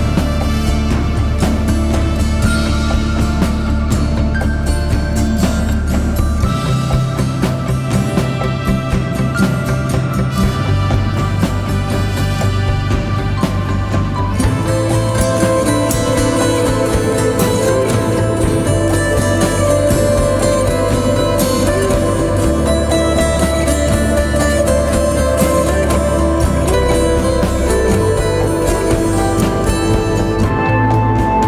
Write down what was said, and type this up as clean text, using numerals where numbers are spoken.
(no speech)